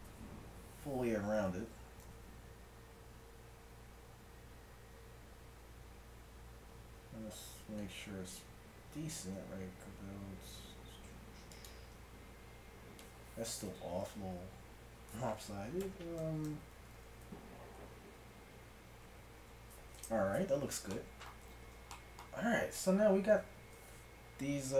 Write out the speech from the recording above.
fully around it. Let's make sure it's decent, right? That's still off, a little lopsided. Alright, that looks good. Alright, so now we got these